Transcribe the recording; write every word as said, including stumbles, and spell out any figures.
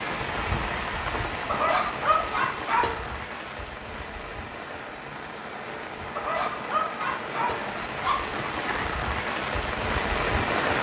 (no speech)